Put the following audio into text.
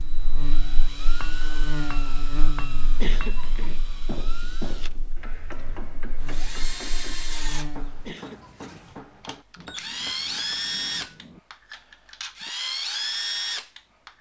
(no speech)